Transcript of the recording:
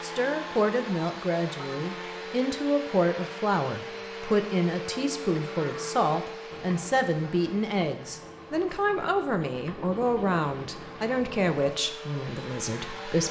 Stir a quart of milk gradually into a quart of flour. Put in a teaspoonful of salt and 7 beaten eggs. Then climb over me or go around. I don't care which, the lizard. This